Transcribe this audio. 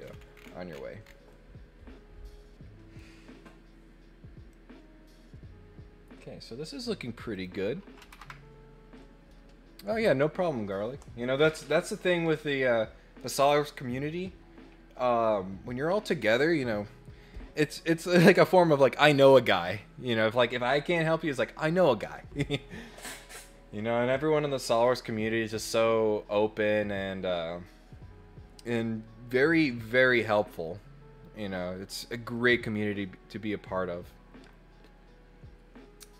on your way. Okay, so this is looking pretty good. Oh yeah, no problem, Garlic. You know, that's the thing with the SolidWorks community. When you're all together, you know, it's like a form of like, I know a guy. You know, if I can't help you, it's like, I know a guy. You know, and everyone in the SolidWorks community is just so open and very, very helpful. You know, it's a great community to be a part of.